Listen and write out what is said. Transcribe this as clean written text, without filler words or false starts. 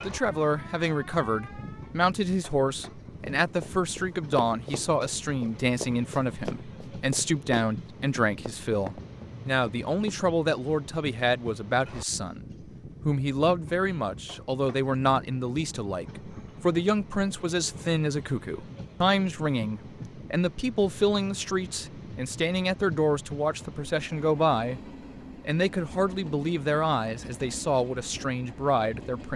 The traveler, having recovered, mounted his horse, and at the first streak of dawn he saw a stream dancing in front of him, and stooped down and drank his fill. Now the only trouble that Lord Tubby had was about his son, whom he loved very much, although they were not in the least alike, for the young prince was as thin as a cuckoo, chimes ringing, and the people filling the streets and standing at their doors to watch the procession go by, and they could hardly believe their eyes as they saw what a strange bride their prince